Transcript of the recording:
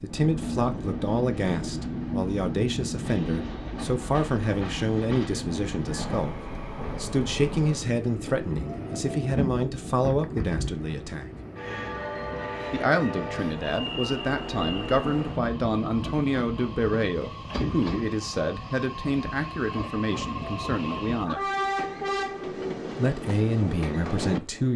The timid flock looked all aghast, while the audacious offender, so far from having shown any disposition to skulk, stood shaking his head and threatening, as if he had a mind to follow up the dastardly attack. The island of Trinidad was at that time governed by Don Antonio de Berreo, who, it is said, had obtained accurate information concerning Guiana. Let A and B represent two